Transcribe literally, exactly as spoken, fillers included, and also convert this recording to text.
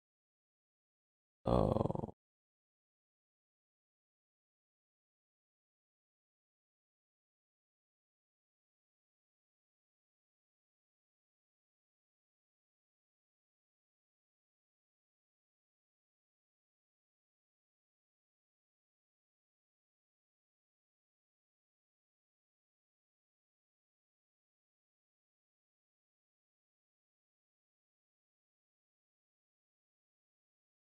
Oh.